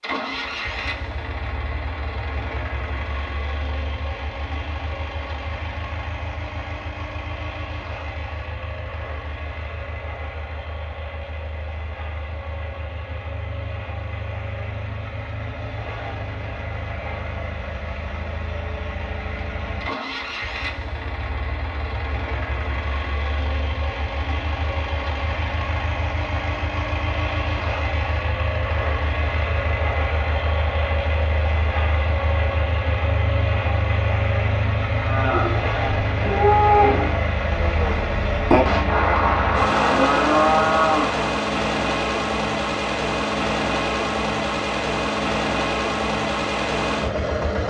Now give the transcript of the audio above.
(no speech)